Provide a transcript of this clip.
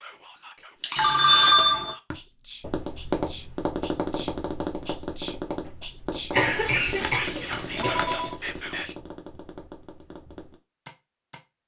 (no speech)